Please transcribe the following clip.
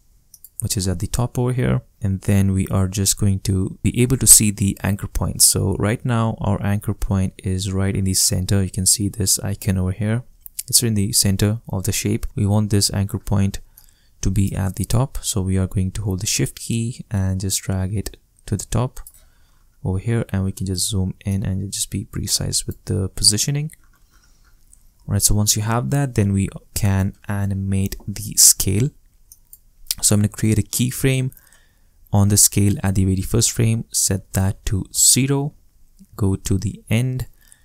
which is at the top over here. And then we are just going to be able to see the anchor points. So right now our anchor point is right in the center. You can see this icon over here. It's in the center of the shape. We want this anchor point to be at the top. So we are going to hold the shift key and just drag it to the top over here, and we can just zoom in and just be precise with the positioning. Alright, so once you have that, then we can animate the scale. So I'm going to create a keyframe on the scale at the very first frame, set that to 0, go to the end,